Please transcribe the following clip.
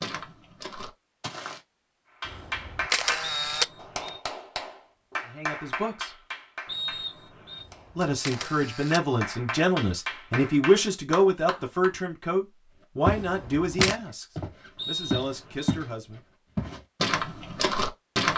Hang up his books. Let us encourage benevolence and gentleness, and if he wishes to go without the fur-trimmed coat, why not do as he asks? Mrs. Ellis kissed her husband.